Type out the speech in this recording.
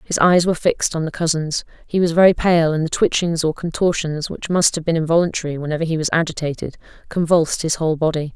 His eyes were fixed on the cousins. He was very pale, and the twitchings or contortions, which must have been involuntary whenever he was agitated, convulsed his whole body.